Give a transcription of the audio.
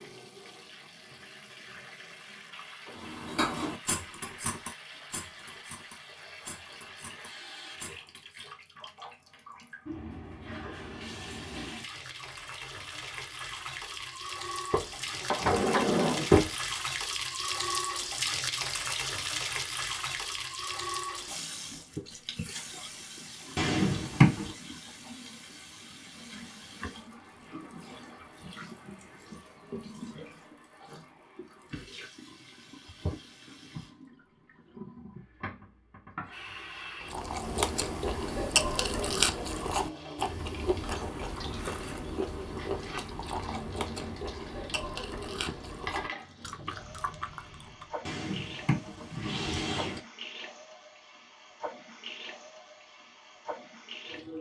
(no speech)